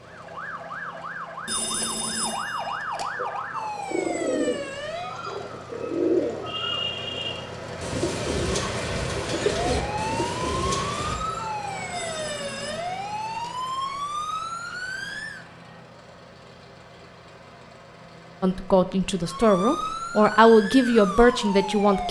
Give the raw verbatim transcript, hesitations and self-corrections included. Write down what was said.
Want to go into the storeroom, or I will give you a birching that you won't